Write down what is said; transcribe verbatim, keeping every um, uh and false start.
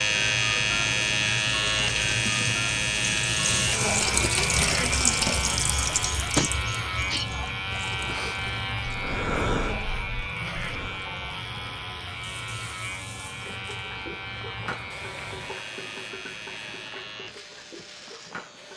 (no speech)